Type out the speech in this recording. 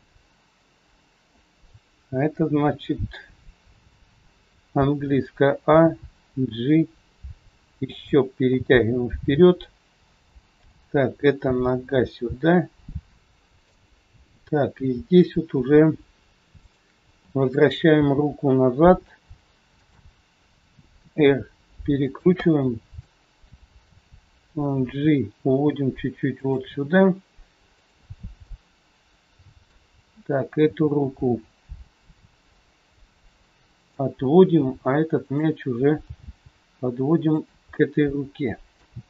А это значит английское А, G. Еще перетягиваем вперед. Так, это нога сюда. Так, и здесь вот уже возвращаем руку назад. R. Перекручиваем. G. Уводим чуть-чуть вот сюда. Так, эту руку отводим, а этот мяч уже подводим к этой руке.